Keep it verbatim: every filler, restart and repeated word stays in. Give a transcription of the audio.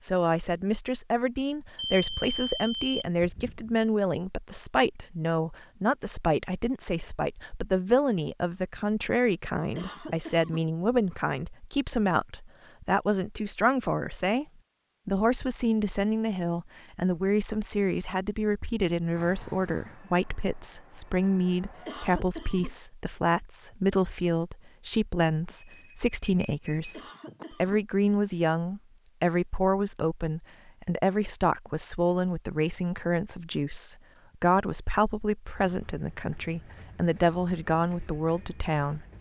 So I said, Mistress Everdene, there's places empty and there's gifted men willing, but the spite, no, not the spite, I didn't say spite, but the villainy of the contrary kind, I said, meaning womankind, keeps 'em out. That wasn't too strong for her, say? The horse was seen descending the hill, and the wearisome series had to be repeated in reverse order. White Pits, Spring Mead, Capel's Peace, the Flats, Middlefield, Sheeplands, sixteen acres. Every green was young, every pore was open, and every stalk was swollen with the racing currents of juice. God was palpably present in the country, and the devil had gone with the world to town.